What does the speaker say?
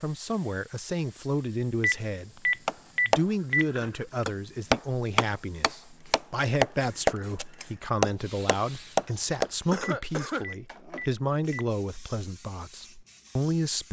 From somewhere a saying floated into his head. Doing good unto others is the only happiness. By heck, that's true, he commented aloud, and sat smoking peacefully, his mind aglow with pleasant thoughts. Only a